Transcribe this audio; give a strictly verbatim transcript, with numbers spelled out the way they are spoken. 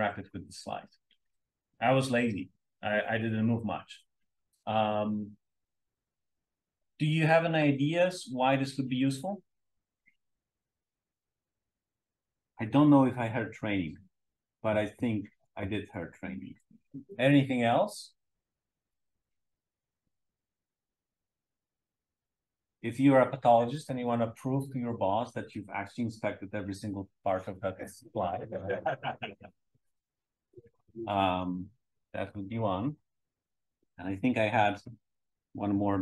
rapid with the slides. I was lazy. I, I didn't move much. Um, do you have any ideas why this could be useful? I don't know if I heard training, but I think I did hear training. Anything else? If you are a pathologist and you want to prove to your boss that you've actually inspected every single part of that slide, um, that would be one. And I think I had one more